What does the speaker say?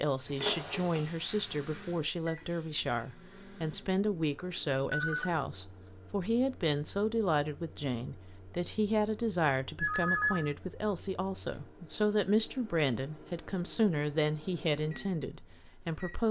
Elsie should join her sister before she left Derbyshire, and spend a week or so at his house, for he had been so delighted with Jane that he had a desire to become acquainted with Elsie also, so that Mr. Brandon had come sooner than he had intended, and proposed